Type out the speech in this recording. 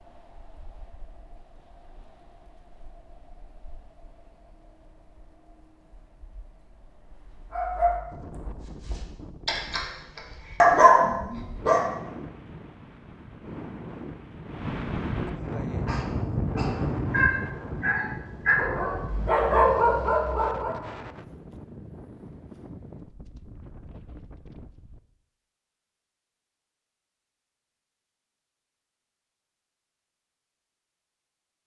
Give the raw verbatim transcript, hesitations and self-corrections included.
(no speech)